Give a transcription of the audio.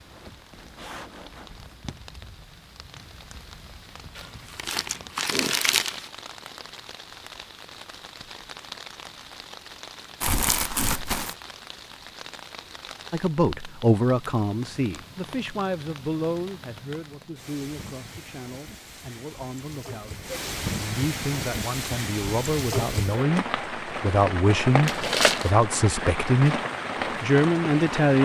Like a boat over a calm sea. The fishwives of Boulogne had heard what was doing across the channel and were on the lookout. Do you think that one can be a robber without knowing, without wishing, without suspecting it? German and Italian